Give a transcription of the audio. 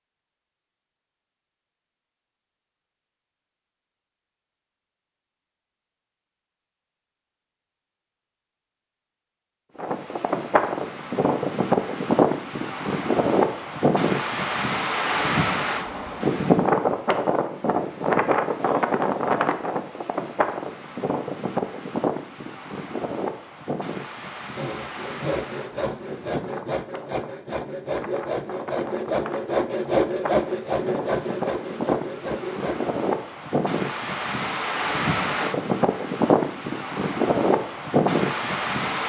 (no speech)